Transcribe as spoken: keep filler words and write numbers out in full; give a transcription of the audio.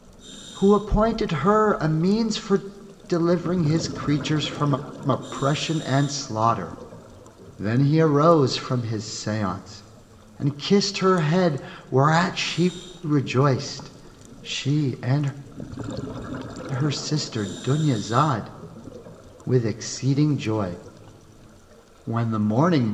who appointed her a means for delivering his creatures from oppression and slaughter. Then he arose from his seance and kissed her head, whereat she rejoiced, she and her sister Dunyazad, with exceeding joy. When the morning